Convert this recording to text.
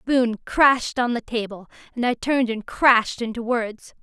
spoon crashed on the table, and I turned and crashed into words.